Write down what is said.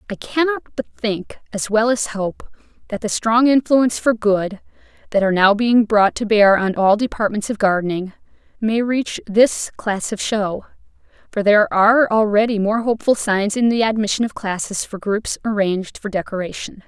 I cannot but think, as well as hope, that the strong influence for good that are now being brought to bear on all departments of gardening may reach this class of show, for there are already more hopeful signs in the admission of classes for groups arranged for decoration.